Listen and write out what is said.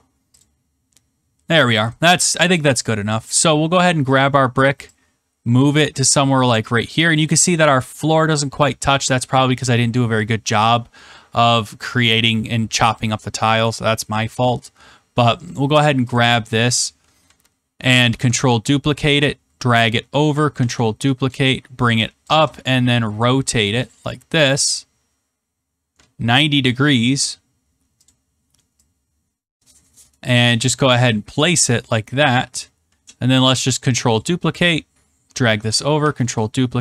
There we are. I think that's good enough. So we'll go ahead and grab our brick, move it to somewhere like right here. And you can see that our floor doesn't quite touch. That's probably because I didn't do a very good job of creating and chopping up the tiles. So that's my fault. But we'll go ahead and grab this and control duplicate it, drag it over, control duplicate, bring it up, and then rotate it like this, 90 degrees. And just go ahead and place it like that. And then let's just control duplicate, drag this over, control duplicate.